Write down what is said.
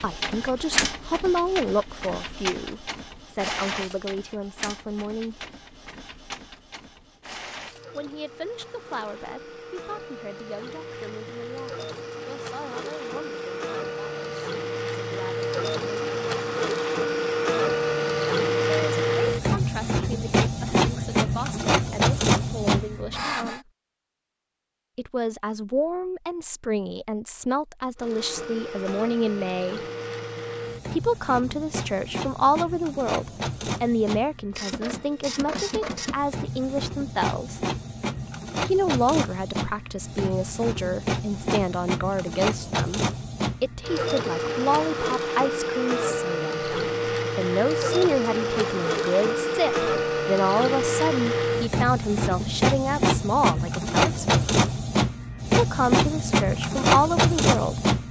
"I think I'll just hop along and look for a few," said Uncle Wiggily to himself one morning. When he had finished the flower bed he thought he heard the young doctor moving in the office. "Yes, I have a wonderful plan about this," said the rabbit ruminatingly. There is a great contrast between the great bustling city of Boston and this simple old English town. It was as warm and springy and smelt as deliciously as a morning in May. People come to this church from all over the world, and the American peasants think as much of it as the English themselves. He no longer had to practice being a soldier and stand on guard against them. It tasted like lollipop ice cream soda, and no sooner had he taken a good sip than all of a sudden he found himself shutting up small like a telescope. People come to this church from all over the world,